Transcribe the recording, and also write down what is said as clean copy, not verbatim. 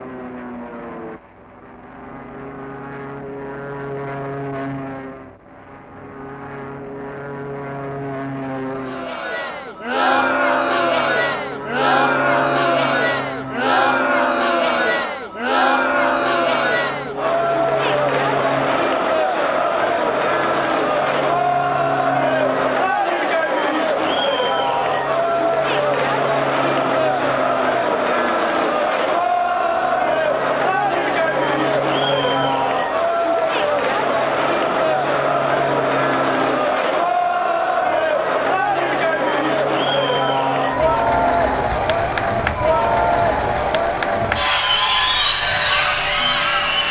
(no speech)